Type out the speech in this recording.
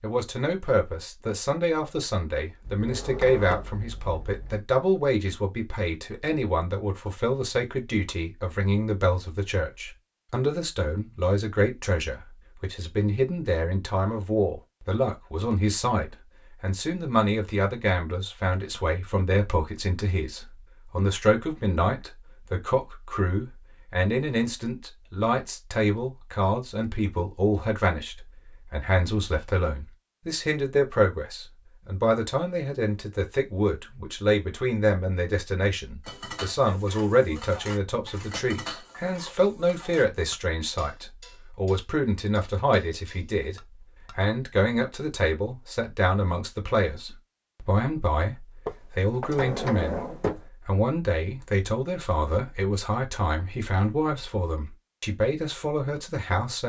It was to no purpose that Sunday after Sunday the minister gave out from his pulpit that double wages would be paid to any one that would fulfil the sacred duty of ringing the bells of the church. Under the stone lies a great treasure, which has been hidden there in time of war. The luck was on his side, and soon the money of the other gamblers found its way from their pockets into his. On the stroke of midnight the cock crew, and in an instant lights, table, cards, and people all had vanished, and Hans was left alone. This hindered their progress, and by the time they had entered the thick wood which lay between them and their destination, the sun was already touching the tops of the trees. Hans felt no fear at this strange sight, or was prudent enough to hide it if he did, and going up to the table sat down amongst the players. By and by they all grew into men, and one day they told their father it was high time he found wives for them. She bade us follow her to the house